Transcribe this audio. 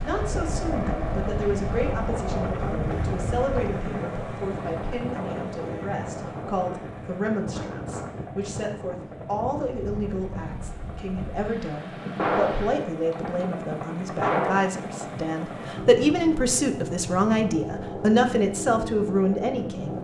Not so soon, but that there was a great opposition in Parliament to a celebrated paper put forth by King and Hampden and Rest, called the Remonstrance, which set forth all the illegal acts the King had ever done, but politely laid the blame of them on his bad advisers, and that even in pursuit of this wrong idea, enough in itself to have ruined any king,